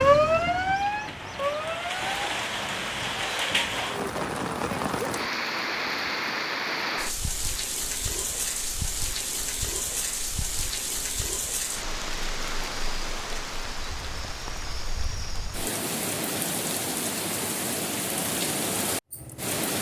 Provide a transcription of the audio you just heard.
(no speech)